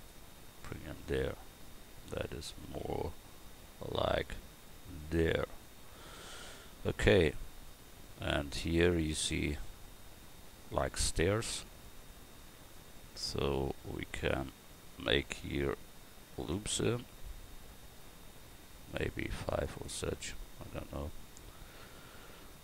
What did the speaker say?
bring in there. That is more like there. Okay, and here you see like stairs, so we can make here loops in, maybe 5 or such, I don't know.